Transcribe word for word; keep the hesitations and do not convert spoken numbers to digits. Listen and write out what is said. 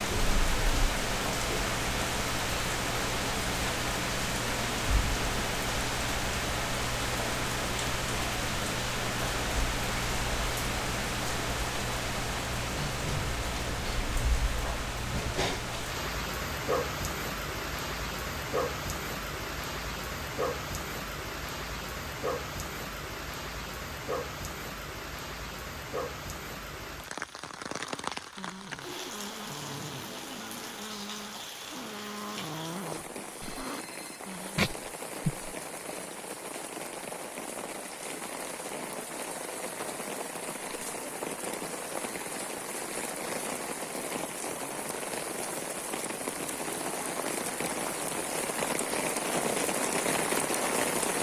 (no speech)